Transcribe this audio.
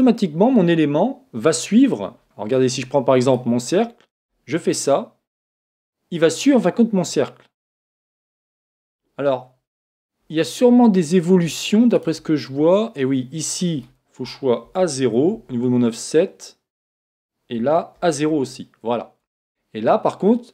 automatiquement, mon élément va suivre. Alors, regardez, si je prends par exemple mon cercle, je fais ça, il va suivre en fin de compte mon cercle. Alors, il y a sûrement des évolutions d'après ce que je vois. Et oui, ici, il faut que je sois à 0 au niveau de mon offset. Et là, à 0 aussi. Voilà. Et là, par contre,